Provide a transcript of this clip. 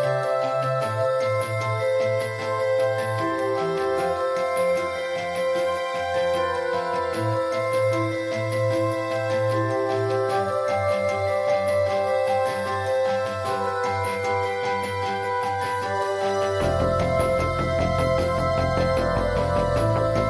(no speech)